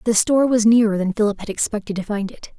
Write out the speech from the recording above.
The store was nearer than Philip had expected to find it.